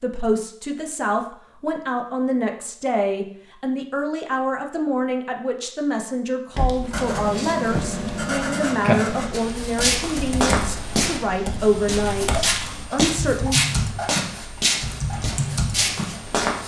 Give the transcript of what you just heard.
The post to the south went out on the next day, and the early hour of the morning at which the messenger called for our letters made it a matter of ordinary convenience to write overnight. Uncertain